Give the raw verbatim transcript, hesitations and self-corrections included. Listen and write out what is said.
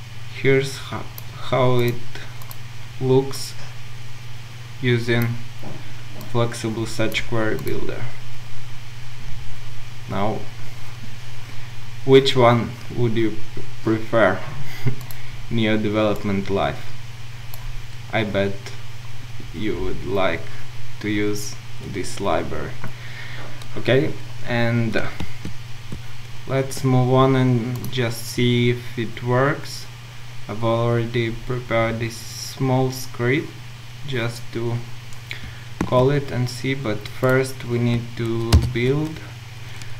Here's how, how it looks using Flexible Search Query Builder. Now, which one would you prefer in your development life? I bet you would like to use this library. Okay, and uh, let's move on and just see if it works. I've already prepared this small script just to call it and see, but first we need to build